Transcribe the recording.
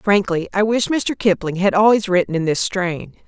Frankly, I wish Mr. Kipling had always written in this strain.